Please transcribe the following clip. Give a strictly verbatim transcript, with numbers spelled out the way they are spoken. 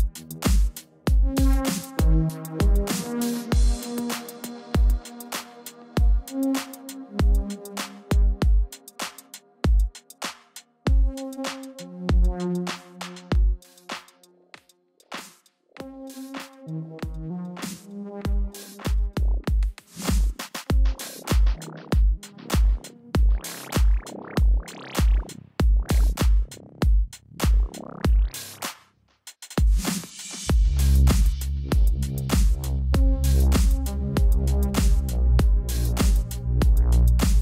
(no speech)